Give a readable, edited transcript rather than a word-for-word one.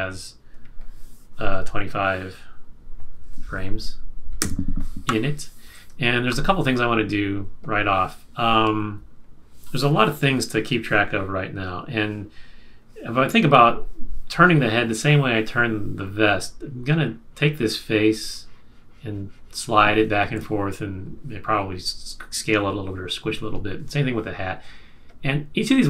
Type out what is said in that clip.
has 25 frames in it. And there's a couple things I want to do right off. There's a lot of things to keep track of right now. And if I think about turning the head the same way I turn the vest, I'm going to take this face and slide it back and forth and probably scale it a little bit or squish it a little bit. Same thing with the hat. And each of these